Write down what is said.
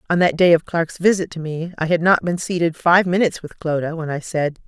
On that day of Clark's visit to me, I had not been seated 5 minutes with Clodagh when I said,